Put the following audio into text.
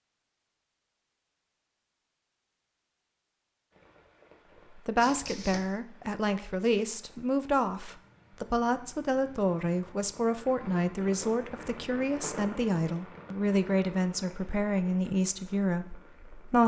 The basket-bearer, at length released, moved off. The Palazzo della Torre was for a fortnight the resort of the curious and the idle. Really great events are preparing in the east of Europe.